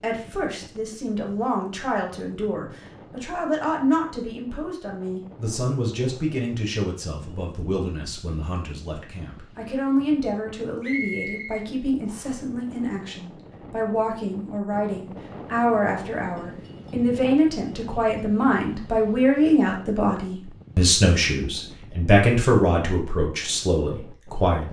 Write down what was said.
At first this seemed a long trial to endure, a trial that ought not to be imposed on me. The sun was just beginning to show itself above the wilderness when the hunters left camp. I could only endeavor to alleviate it by keeping incessantly in action, by walking or riding, hour after hour, in the vain attempt to quiet the mind by wearying out the body. His snowshoes, and beckoned for Rod to approach slowly, quietly.